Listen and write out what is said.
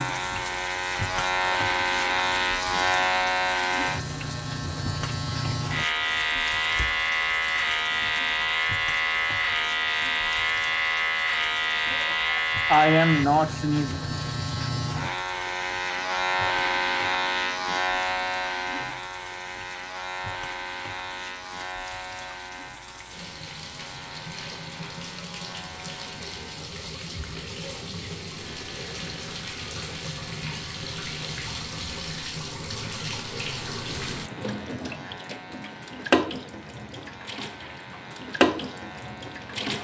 I am not sneezing.